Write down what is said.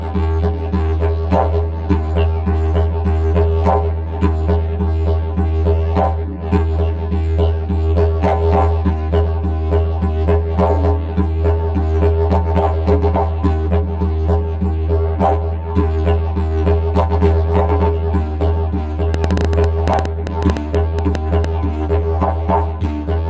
(no speech)